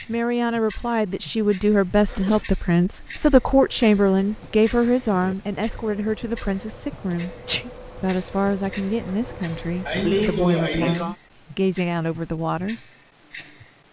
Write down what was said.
Mariana replied that she would do her best to help the prince, so the court chamberlain gave her his arm and escorted her to the prince's sick room. "About as far as I can get in this country," the boy replied, gazing out over the water.